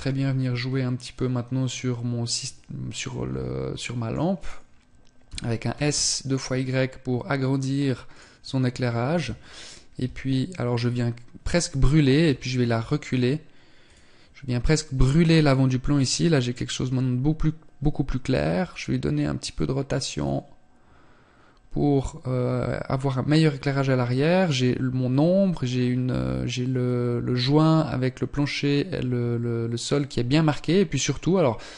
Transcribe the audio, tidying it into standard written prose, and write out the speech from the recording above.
très bien venir jouer un petit peu maintenant sur ma lampe, avec un S 2 fois Y pour agrandir son éclairage. Et puis, alors je viens presque brûler, et puis je vais la reculer. Je viens presque brûler l'avant du plomb ici. Là, j'ai quelque chose de beaucoup plus clair. Je vais lui donner un petit peu de rotation pour avoir un meilleur éclairage à l'arrière. J'ai mon ombre, j'ai le joint avec le plancher et le sol qui est bien marqué. Et puis surtout, alors